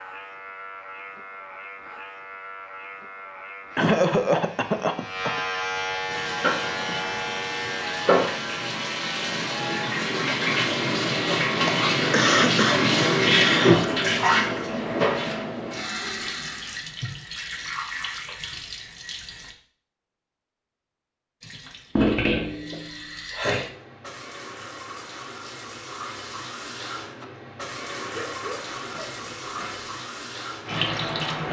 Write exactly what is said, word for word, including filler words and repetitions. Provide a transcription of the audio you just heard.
(no speech)